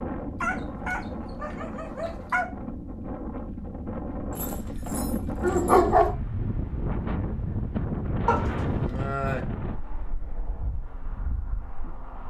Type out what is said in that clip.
(no speech)